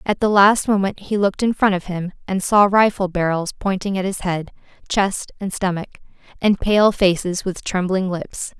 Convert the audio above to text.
At the last moment he looked in front of him and saw rifle barrels pointing at his head, chest, and stomach, and pale faces with trembling lips.